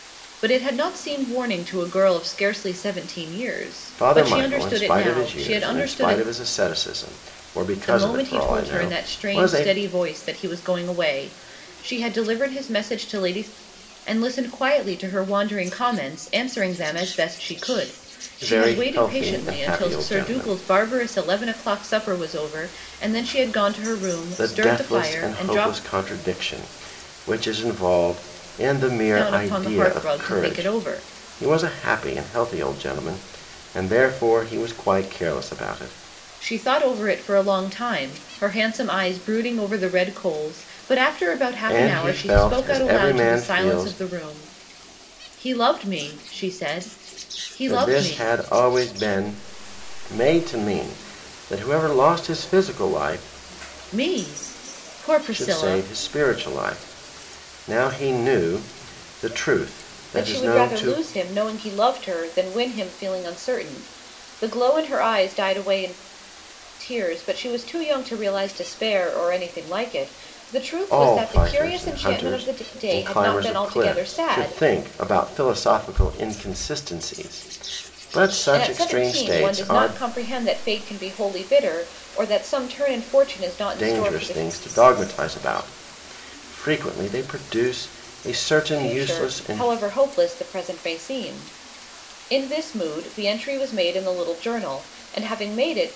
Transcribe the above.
But it had not seemed warning to a girl of scarcely 17 years. Father Michael, in spite of his years, and in spite of his asceticism, or because of it for all I know, the moment he told her in that strange, steady voice that he was going away, she had delivered his message to Lady and listened quietly to her wandering comments, answering them as best she could. She had waited patiently until Sir Dougal's barbarous 11 o'clock supper was over, and then she had gone to her room, stirred the fire, and dropped the contradiction which is involved in the mere idea of courage. To think it over. He was a happy and healthy old gentleman, and therefore he was quite careless about it. She thought over it for a long time, her handsome eyes brooding over the red coals, but after about half an hour she spoke out aloud to the silence of the room. "He loved me," she said. "He loved me." This had always been made to mean that whoever lost his physical life, me, poor Priscilla, should save his spiritual life. Now he knew the truth. That she would rather lose him knowing he loved her than win him feeling uncertain. The glow in her eyes died away in tears, but she was too young to realize despair or anything like it. The truth was that the curious enchantment of the day had not been altogether sad. Should think about philosophical inconsistencies. But such extreme states one does not comprehend that fate can be wholly bitter, or that some turn in fortune is not in store for dangerous things to dogmatize about. Frequently they produce a certain useless and however hopeless the present may seem. In this mood, the entry was made in the little journal, and having made it,